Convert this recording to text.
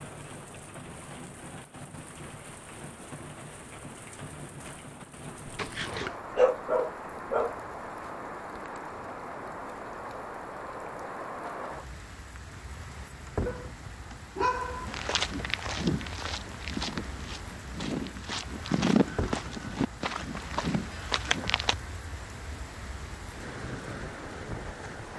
(no speech)